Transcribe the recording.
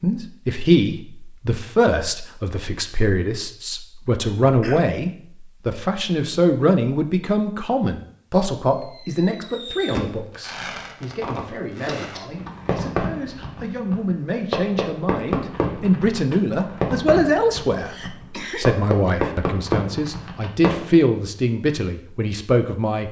If he, the first of the fixed periodists, were to run away, the fashion of so running would become common. Bostlepop is the next but 3 on the books. He's getting very melancholy. Suppose a young woman may change her mind in Britannula as well as elsewhere, said my wife. Circumstances, I did feel the sting bitterly when he spoke of my